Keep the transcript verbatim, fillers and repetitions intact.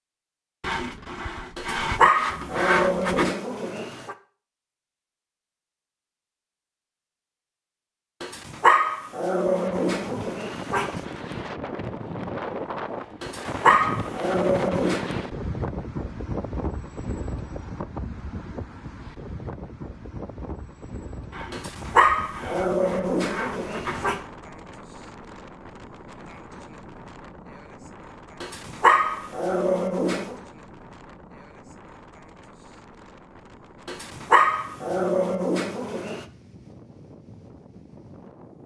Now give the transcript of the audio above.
(no speech)